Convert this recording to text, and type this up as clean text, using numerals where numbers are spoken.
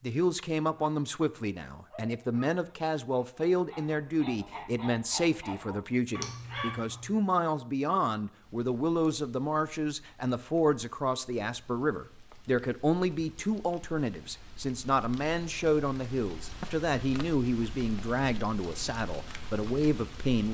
The hills came up on them swiftly now, and if the men of Caswell failed in their duty, it meant safety for the fugitive, because 2 miles beyond were the willows of the marshes and the fords across the Asper River. There could only be 2 alternatives, since not a man showed on the hills. After that he knew he was being dragged onto a saddle, but a wave of pain